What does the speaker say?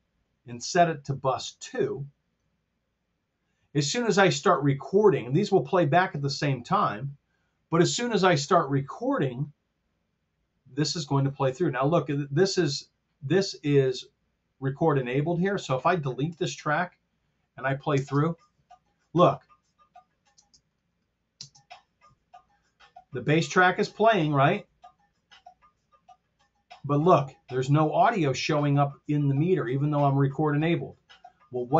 and set it to bus 2. As soon as I start recording, and these will play back at the same time, but as soon as I start recording, this is going to play through. Now look, this is record enabled here. So if I delete this track and I play through, look, the bass track is playing, right? But look, there's no audio showing up in the meter, even though I'm record enabled. Well, what